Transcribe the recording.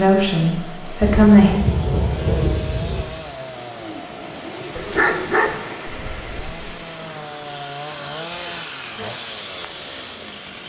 ocean had come the